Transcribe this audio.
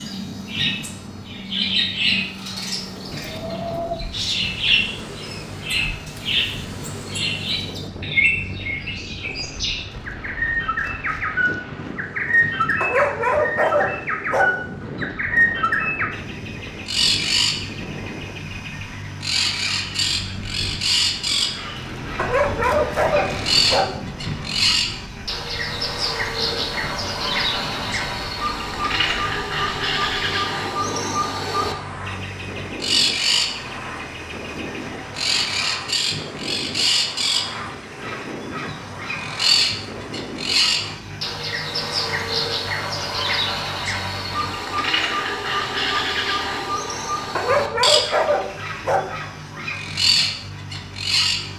(no speech)